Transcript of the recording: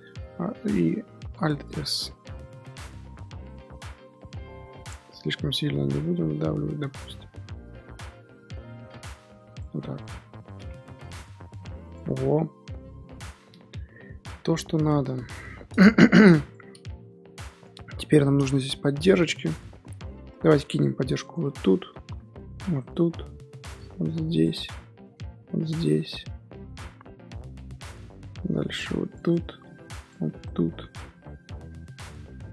И Alt-S. Слишком сильно не буду выдавливать, допустим. Вот так. О, то, что надо. Теперь нам нужно здесь поддержки. Давайте кинем поддержку вот тут, вот здесь, вот здесь. Дальше вот тут,